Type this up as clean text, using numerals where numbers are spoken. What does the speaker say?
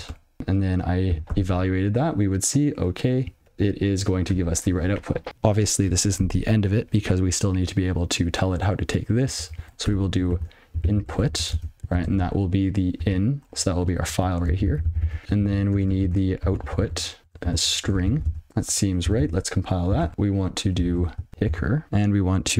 and then I evaluated that, we would see, okay, it is going to give us the right output. Obviously, this isn't the end of it because we still need to be able to tell it how to take this. So we will do input, right? And that will be the in, so that will be our file right here. And then we need the output as string. That seems right. Let's compile that. We want to do picker, and we want to